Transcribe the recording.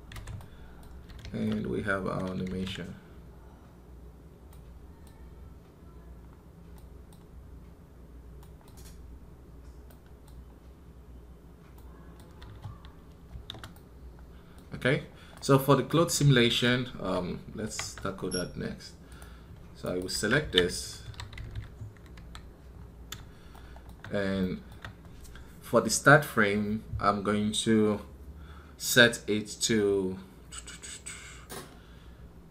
And we have our animation. Okay, so for the cloth simulation, let's tackle that next. So I will select this, and for the start frame, I'm going to set it to